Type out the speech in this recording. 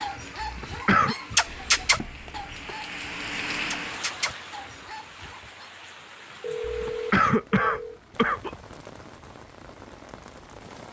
(no speech)